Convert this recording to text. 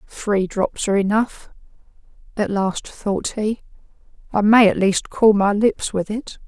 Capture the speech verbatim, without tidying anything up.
three drops are enough. At last thought he, I may at least cool my lips with it.